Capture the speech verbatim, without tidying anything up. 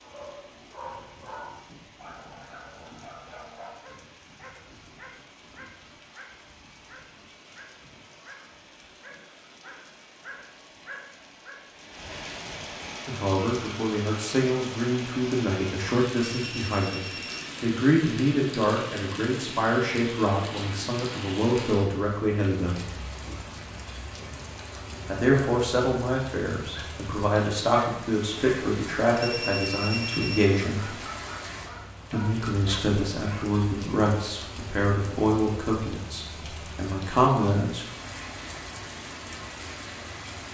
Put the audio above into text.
However, before they heard signals ringing through the night a short distance behind them, they agreed to meet at dark at a great spire-shaped rock on the summit of a low hill directly ahead of them. I therefore settled my affairs, and provided a stock of goods fit for the traffic I designed to engage in. The negroes fed us afterward with rice prepared of oil of cocoanuts, and my comrades